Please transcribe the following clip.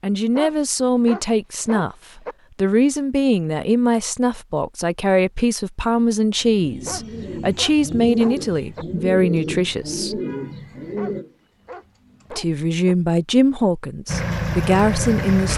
And you never saw me take snuff. The reason being that in my snuff box I carry a piece of Parmesan cheese, a cheese made in Italy, very nutritious. Resumed by Jim Hawkins, The Garrison in the